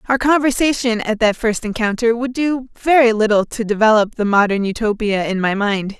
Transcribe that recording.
Our conversation at that first encounter would do very little to develop the modern utopia in my mind.